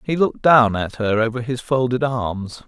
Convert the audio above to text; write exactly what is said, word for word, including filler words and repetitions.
He looked down at her over his folded arms.